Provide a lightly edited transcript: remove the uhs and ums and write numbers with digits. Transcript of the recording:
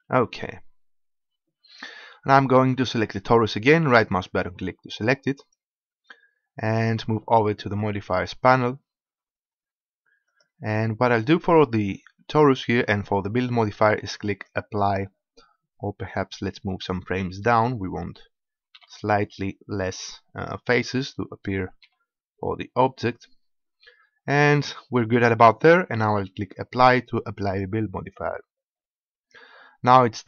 Okay. And I'm going to select the torus again, right mouse button click to select it, and move over to the modifiers panel. And what I'll do for the torus here and for the build modifier is click apply, or perhaps let's move some frames down. We want slightly less faces to appear for the object, and we're good at about there. And now I'll click apply to apply the build modifier. Now it's